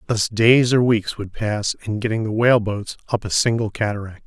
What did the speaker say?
Thus days or weeks would pass in getting the whaleboats up a single cataract.